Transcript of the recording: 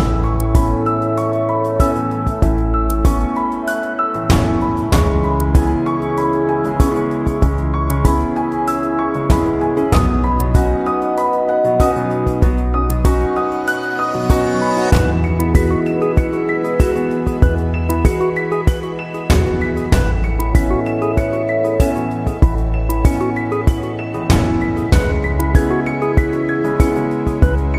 (no speech)